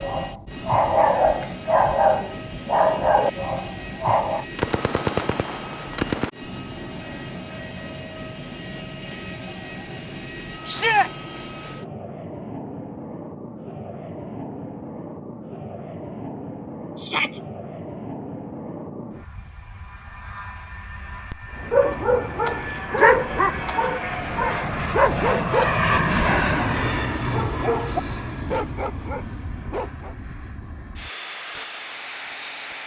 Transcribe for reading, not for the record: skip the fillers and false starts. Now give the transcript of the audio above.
Shit!